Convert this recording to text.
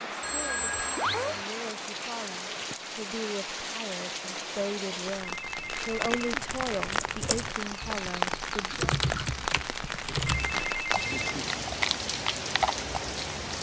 to follow. He'll be with tired and faded will. He'll only toil the aching hollow goodwill.